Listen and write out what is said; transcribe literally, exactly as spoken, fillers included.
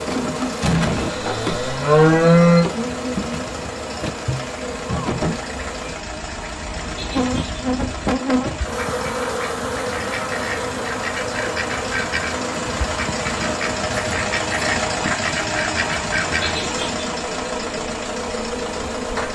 (no speech)